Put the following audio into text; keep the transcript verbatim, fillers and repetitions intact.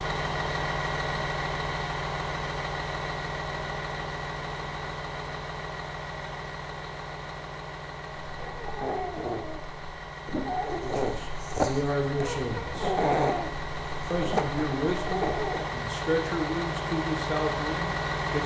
Zero machines. Place of your wisdom and stretch your wings to the south wind.